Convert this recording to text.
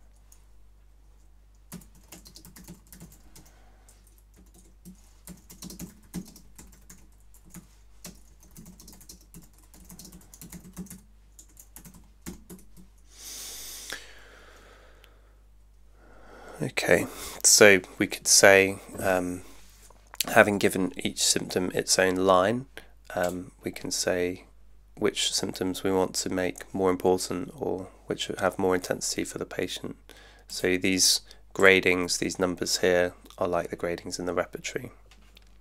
Okay, so we could say, having given each symptom its own line, we can say which symptoms we want to make more important or which have more intensity for the patient. So these gradings, these numbers here, are like the gradings in the repertory.